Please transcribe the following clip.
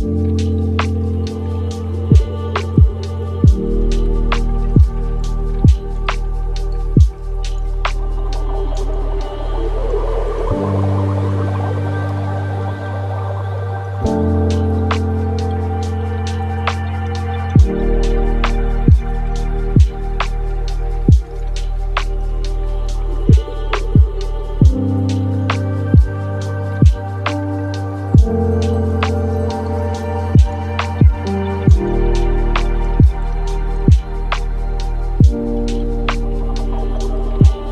(no speech)